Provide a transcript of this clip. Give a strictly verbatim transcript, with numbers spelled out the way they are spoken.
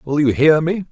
Will you hear me?